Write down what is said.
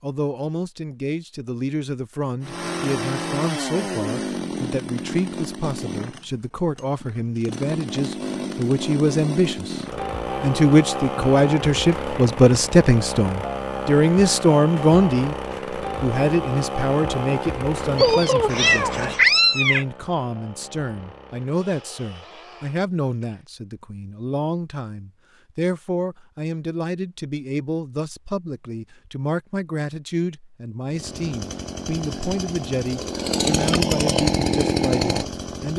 Although almost engaged to the leaders of the Fronde, he had not gone so far that retreat was possible should the court offer him the advantages for which he was ambitious, and to which the coadjutorship was but a stepping stone. During this storm, Gondi, who had it in his power to make it most unpleasant for the jesters, remained calm and stern. "I know that, sir. I have known that," said the Queen, "a long time. Therefore, I am delighted to be able thus publicly to mark my gratitude and my esteem between the point of the jetty, surrounded by a beacon just lighted, and